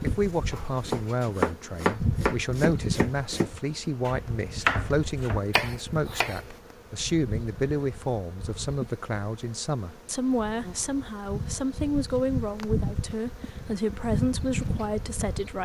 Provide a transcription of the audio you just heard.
If we watch a passing railroad train, we shall notice a massive fleecy white mist floating away from the smokestack, assuming the billowy forms of some of the clouds in summer. Somewhere, somehow, something was going wrong without her, and her presence was required to set it right.